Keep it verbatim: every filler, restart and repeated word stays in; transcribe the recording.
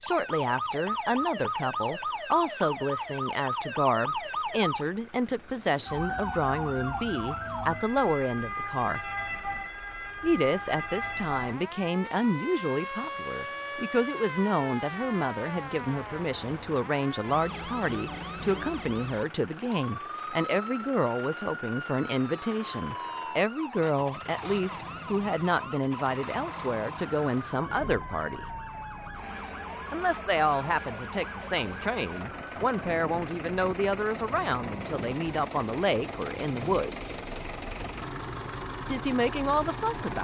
Shortly after, another couple, also glistening as to garb, entered and took possession of drawing room B at the lower end of the car. Edith at this time became unusually popular because it was known that her mother had given her permission to arrange a large party to accompany her to the game, and every girl was hoping for an invitation. Every girl, at least, who had not been invited elsewhere to go in some other party. Unless they all happen to take the same train, one pair won't even know the other is around until they meet up on the lake or in the woods. What is he making all the fuss about?